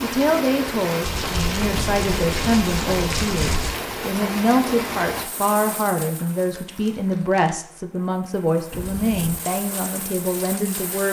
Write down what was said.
The tale they told, and the mere sight of their trembling old shields, would have melted hearts far harder than those which beat in the breasts of the monks of Oyster le Main. Banging on the table rendered the word